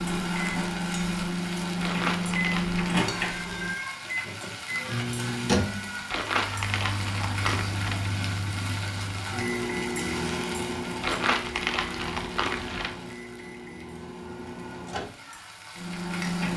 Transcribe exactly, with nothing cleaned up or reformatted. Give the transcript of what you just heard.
(no speech)